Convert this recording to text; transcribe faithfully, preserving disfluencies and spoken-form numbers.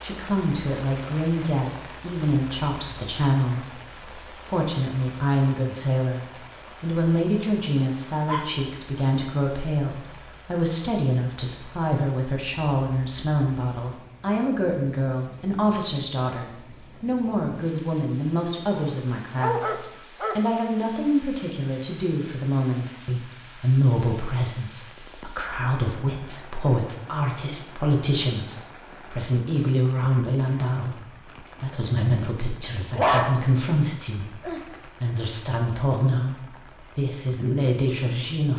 She clung to it like grim death, even in the chops of the channel. Fortunately, I am a good sailor, and when Lady Georgina's sallow cheeks began to grow pale, I was steady enough to supply her with her shawl and her smelling bottle. I am a Girton girl, an officer's daughter, no more a good woman than most others of my class, and I have nothing in particular to do for the moment. A noble presence, a crowd of wits, poets, artists, politicians, pressing eagerly around the landau. That was my mental picture as I sat and confronted you. I understand it all now. This is Lady Georgina